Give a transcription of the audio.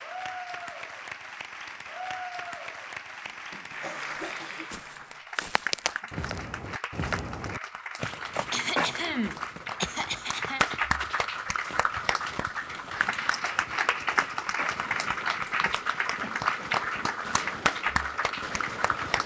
(no speech)